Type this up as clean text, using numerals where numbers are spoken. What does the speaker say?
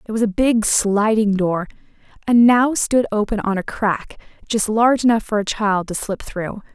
It was a big sliding door, and now stood open on a crack, just large enough for a child to slip through.